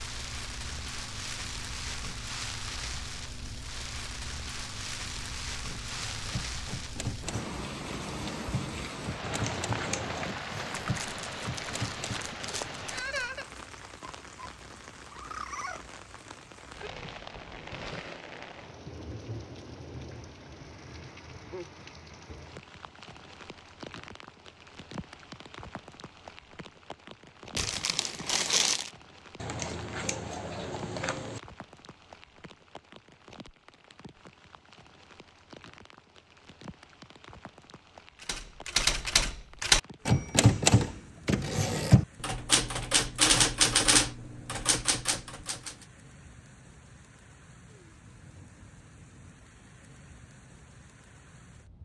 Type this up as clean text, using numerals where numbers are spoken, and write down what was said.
(no speech)